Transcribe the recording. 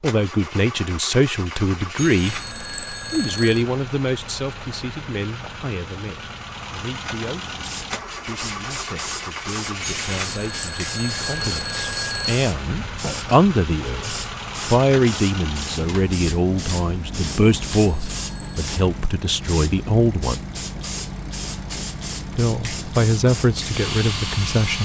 Although good-natured and social to a degree, he was really one of the most self-conceited men I ever met. Beneath the oath, busy insects were building the foundations of new continents. And, under the earth, fiery demons are ready at all times to burst forth and help to destroy the old ones. Still, by his efforts to get rid of the concession,